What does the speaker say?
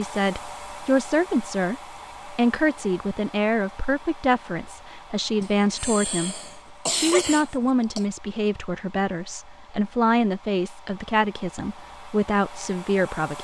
He said, "Your servant, sir," and curtsied with an air of perfect deference as she advanced toward him. She was not the woman to misbehave toward her betters, and fly in the face of the catechism without severe provocation.